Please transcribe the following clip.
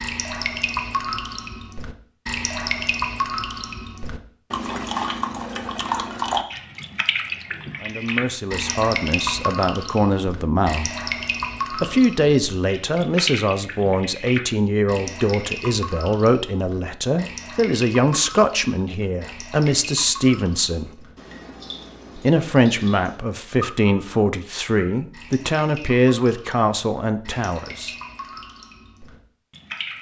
And a merciless hardness about the corners of the mouth. A few days later, Mrs. Osborne's 18-year-old daughter Isabel wrote in a letter, "There is a young Scotchman here, a Mr. Stevenson." In a French map of 1543, the town appears with castle and towers.